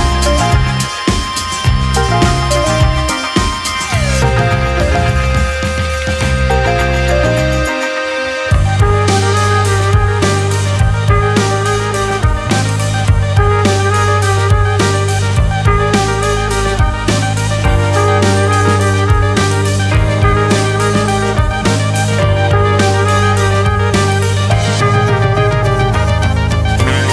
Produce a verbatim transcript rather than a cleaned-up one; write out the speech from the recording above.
(no speech)